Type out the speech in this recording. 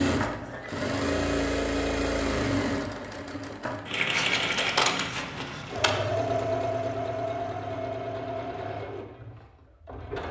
(no speech)